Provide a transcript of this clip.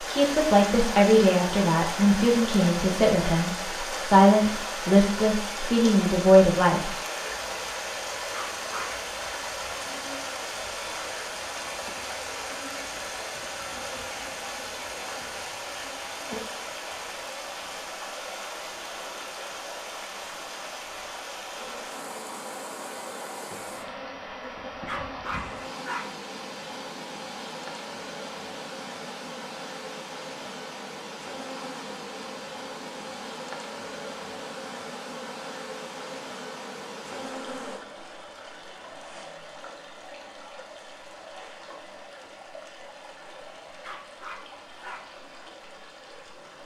Keith was like this every day after that when Susan came to sit with him, silent, listless, seemingly devoid of life.